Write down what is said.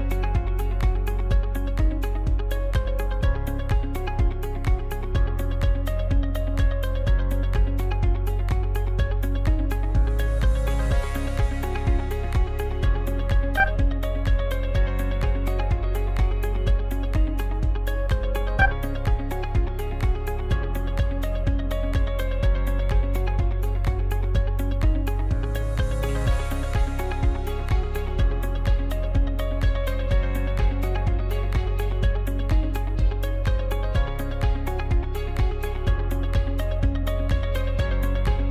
(no speech)